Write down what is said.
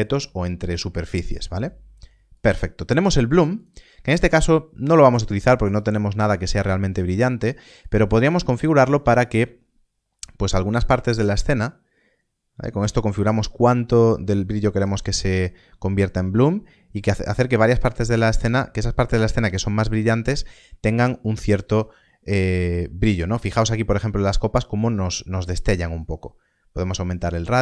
objetos o entre superficies, ¿vale? Perfecto. Tenemos el bloom, que en este caso no lo vamos a utilizar porque no tenemos nada que sea realmente brillante, pero podríamos configurarlo para que, pues, algunas partes de la escena, ¿vale? Con esto configuramos cuánto del brillo queremos que se convierta en bloom y que hacer que varias partes de la escena, que esas partes de la escena que son más brillantes tengan un cierto brillo, ¿no? Fijaos aquí, por ejemplo, en las copas cómo nos destellan un poco. Podemos aumentar el radio.